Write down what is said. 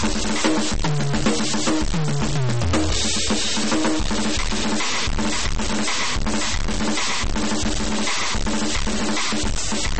(no speech)